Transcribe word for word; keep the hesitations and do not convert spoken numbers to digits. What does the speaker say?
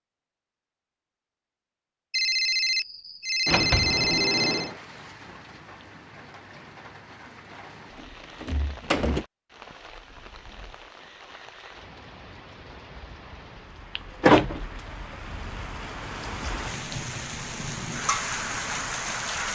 (no speech)